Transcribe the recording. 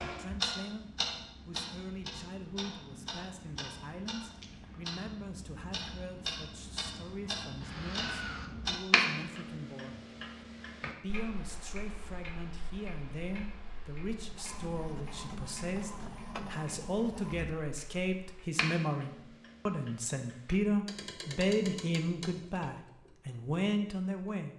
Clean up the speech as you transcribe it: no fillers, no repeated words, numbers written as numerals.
Trent Slater, whose early childhood was passed in those islands, remembers to have heard such stories from his nurse, who was an African boy. Beyond a stray fragment here and there, the rich store which he possessed has altogether escaped his memory. And St. Peter bade him goodbye and went on their way.